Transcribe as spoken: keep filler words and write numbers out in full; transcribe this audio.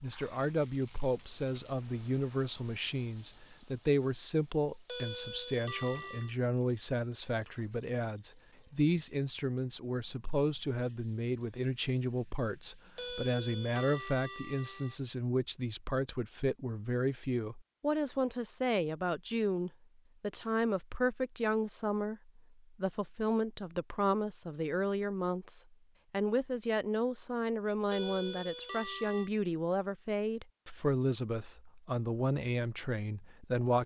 Mister R W Pope says of the universal machines that they were simple and substantial and generally satisfactory, but adds, these instruments were supposed to have been made with interchangeable parts, but as a matter of fact the instances in which these parts would fit were very few. What is one to say about June, the time of perfect young summer, the fulfillment of the promise of the earlier months, and with as yet no sign to remind one that its fresh young beauty will ever fade? For Elizabeth, on the one a m train, then walked